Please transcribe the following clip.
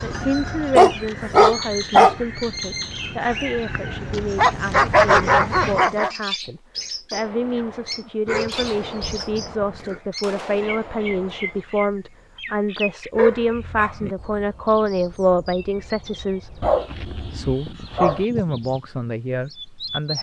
It seemed to the residents of Hill House most important that every effort should be made to ascertain what did happen, that every means of securing information should be exhausted before a final opinion should be formed, and this odium fastened upon a colony of law-abiding citizens. So she gave him a box on the ear, and the